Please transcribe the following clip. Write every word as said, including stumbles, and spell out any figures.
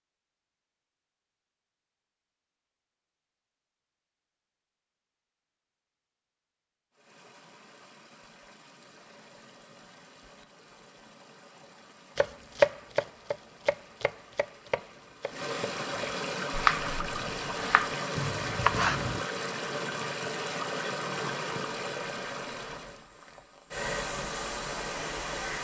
(no speech)